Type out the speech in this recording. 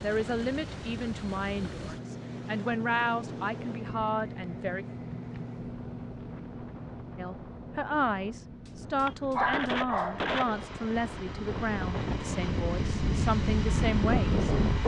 There is a limit even to my endurance, and when roused, I can be hard and very... Her eyes, startled and alarmed, glanced from Leslie to the ground. The same voice, something the same ways.